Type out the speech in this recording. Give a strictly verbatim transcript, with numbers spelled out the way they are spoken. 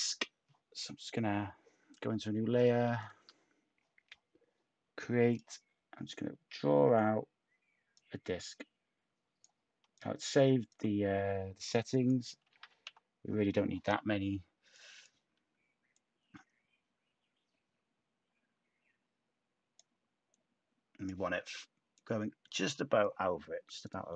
disk. So I'm just gonna go into a new layer, create. I'm just gonna draw out a disk. Now it's saved the, uh, the settings. We really don't need that many. And we want it going just about over it, just about over